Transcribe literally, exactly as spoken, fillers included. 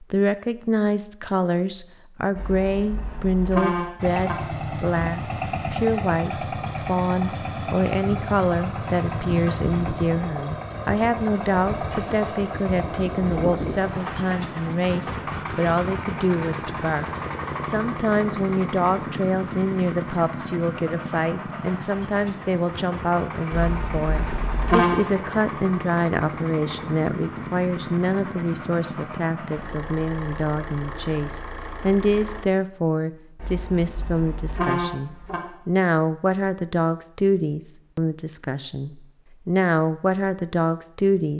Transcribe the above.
The recognized colors are gray, brindle, red, black, pure white, fawn, or any color that appears in the deerhound. I have no doubt but that they could have taken the wolf several times in the race, but all they could do was to bark. Sometimes when your dog trails in near the pups you will get a fight, and sometimes they will jump out and run for it. This is a cut-and-dried operation that requires none of the resourceful tactics of man and dog in the chase, and is, therefore, dismissed from the discussion. Now, what are the dog's duties? From the discussion. Now, what are the dog's duties?